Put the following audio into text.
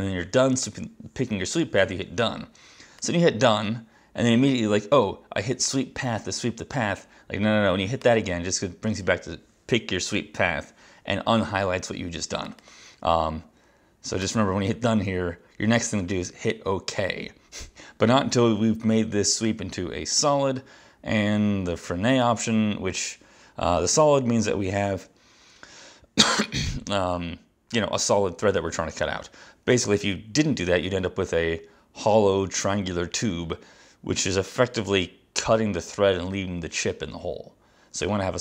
And then you're done picking your sweep path, you hit done. So then you hit done, and then immediately like, oh, I hit sweep path to sweep the path. Like, no. When you hit that again, it just brings you back to pick your sweep path and unhighlights what you just done. So just remember, when you hit done here, your next thing to do is hit OK. But not until we've made this sweep into a solid, and the Frenet option, which the solid means that we have a solid thread that we're trying to cut out. Basically, if you didn't do that, you'd end up with a hollow triangular tube, which is effectively cutting the thread and leaving the chip in the hole. So you want to have a